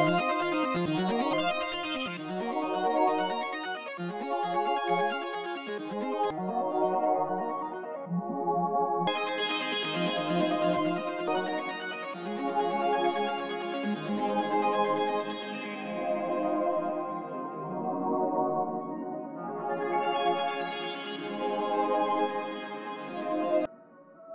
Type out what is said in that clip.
(no speech)